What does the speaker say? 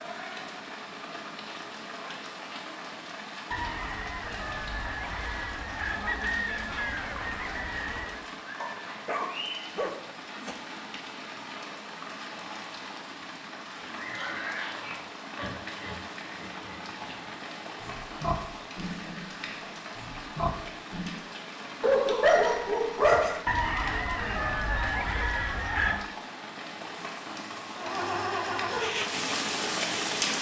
(no speech)